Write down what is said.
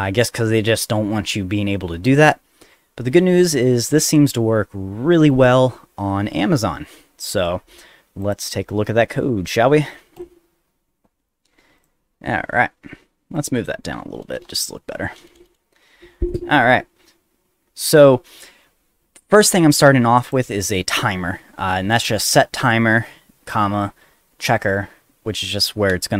I guess because they just don't want you being able to do that. But the good news is this seems to work really well on Amazon. So let's take a look at that code, shall we? All right, let's move that down a little bit just to look better. All right, so first thing I'm starting off with is a timer, and that's just set timer, comma, checker, which is just where it's going